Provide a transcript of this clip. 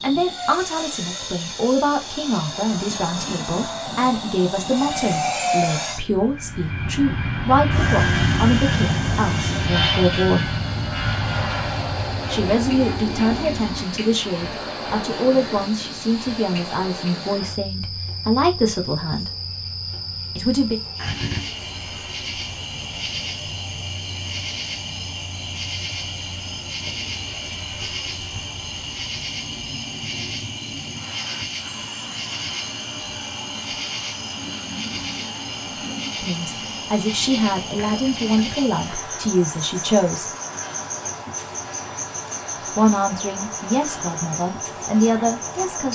And then Aunt Alison explained all about King Arthur and his round table and gave us the motto, live pure, speak true, right the wrong, honour the king, else wherefore born. She resolutely turned her attention to the shade, until all at once she seemed to hear Miss Alison's voice saying, I like this little hand. It would have been... as if she had Aladdin's wonderful lamp to use as she chose. One answering, yes, godmother, and the other, yes, cousin.